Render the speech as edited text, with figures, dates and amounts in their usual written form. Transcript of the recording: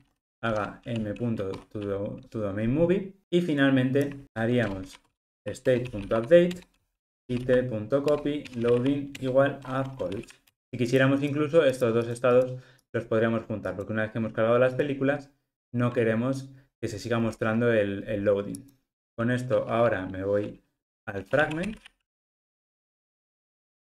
haga m.toDomainMovie y finalmente haríamos state.update it.copy loading igual a college. Si quisiéramos incluso estos dos estados los podríamos juntar, porque una vez que hemos cargado las películas no queremos que se siga mostrando el loading. Con esto ahora me voy al fragment